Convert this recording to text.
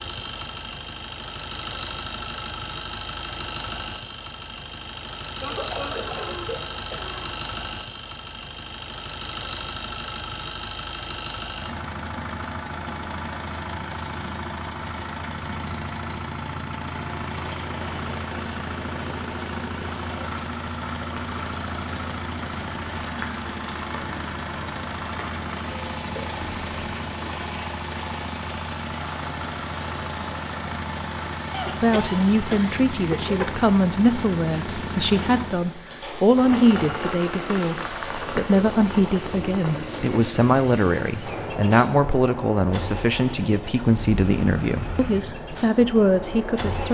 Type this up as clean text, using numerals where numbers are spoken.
Vowed in New entreaty that she would come and nestle there, as she had done, all unheeded the day before, but never unheeded again. It was semi-literary, and not more political than was sufficient to give piquancy to the interview. All his savage words he could have thrown